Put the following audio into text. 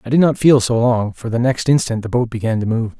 I did not feel so long, for the next instant the boat began to move.